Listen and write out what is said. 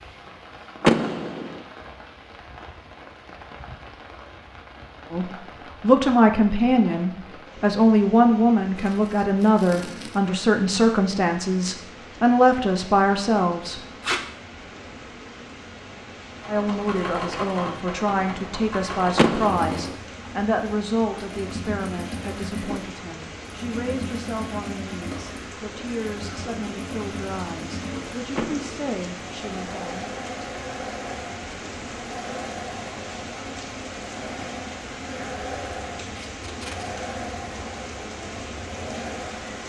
Look to my companion, as only one woman can look at another under certain circumstances, and left us by ourselves. A motive of his own for trying to take us by surprise, and that the result of the experiment had disappointed him. She raised herself on her knees. The tears suddenly filled her eyes. "Would you please stay?" she went on.